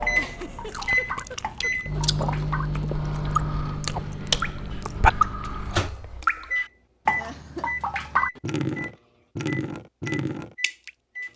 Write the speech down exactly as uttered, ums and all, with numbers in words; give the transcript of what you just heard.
But